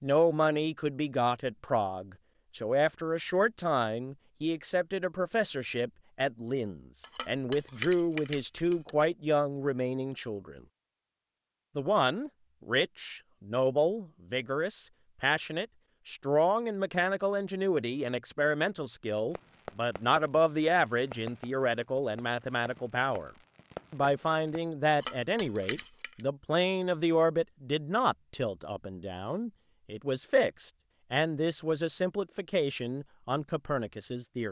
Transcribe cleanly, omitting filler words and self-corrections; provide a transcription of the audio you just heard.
No money could be got at Prague, so after a short time he accepted a professorship at Linz, and withdrew with his 2 quite young remaining children. The one, rich, noble, vigorous, passionate, strong in mechanical ingenuity and experimental skill, but not above the average in theoretical and mathematical power. By finding that, at any rate, the plane of the orbit did not tilt up and down, it was fixed, and this was a simplification on Copernicus's theory.